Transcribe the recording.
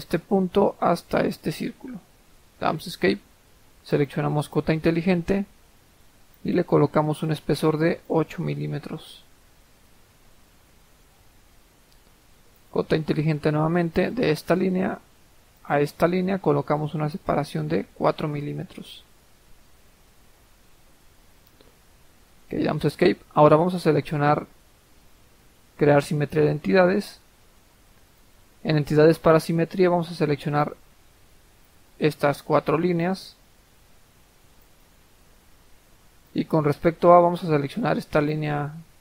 este punto hasta este círculo. Damos Escape, seleccionamos cota inteligente y le colocamos un espesor de 8 milímetros. Cota inteligente nuevamente, de esta línea a esta línea colocamos una separación de 4 milímetros. Ok, damos Escape. Ahora vamos a seleccionar crear simetría de entidades. En entidades para simetría vamos a seleccionar estas 4 líneas. Y con respecto a vamos a seleccionar esta línea